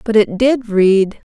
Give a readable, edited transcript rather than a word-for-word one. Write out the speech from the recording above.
but it did read